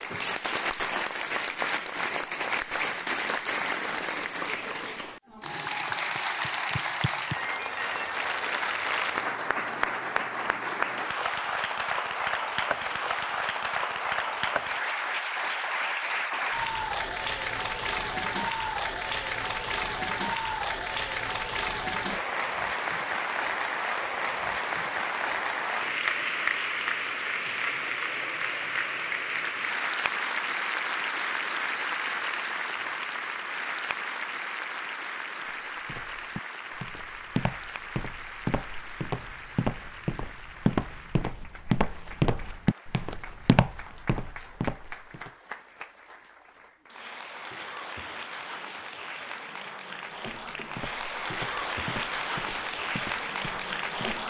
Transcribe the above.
(no speech)